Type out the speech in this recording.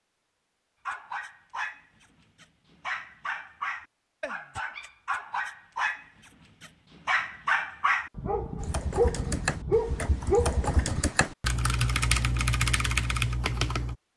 (no speech)